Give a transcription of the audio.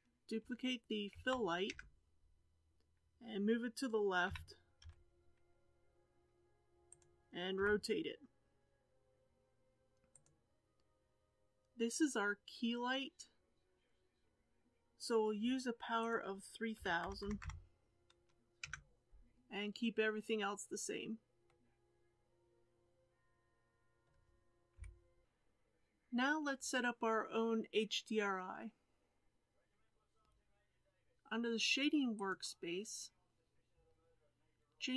Duplicate the fill light and move it to the left and rotate it. This is our key light, so we'll use a power of 3000 and keep everything else the same. Now let's set up our own HDRI. Under the shading workspace, change